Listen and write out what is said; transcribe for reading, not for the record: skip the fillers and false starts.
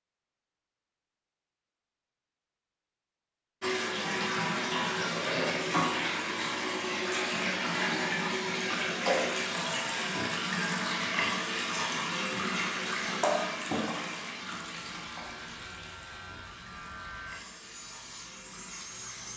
(no speech)